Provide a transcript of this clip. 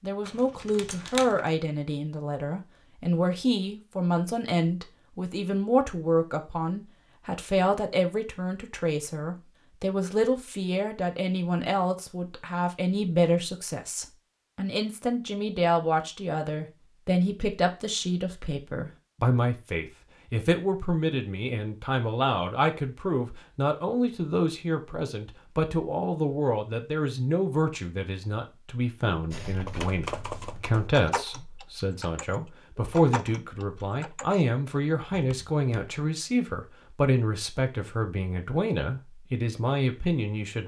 There was no clue to her identity in the letter, and where he, for months on end, with even more to work upon, had failed at every turn to trace her, there was little fear that anyone else would have any better success. An instant Jimmie Dale watched the other, then he picked up the sheet of paper. By my faith, if it were permitted me and time allowed, I could prove, not only to those here present, but to all the world, that there is no virtue that is not to be found in a duenna. Countess, said Sancho, before the Duke could reply, I am for your highness going out to receive her, but in respect of her being a duenna, it is my opinion you should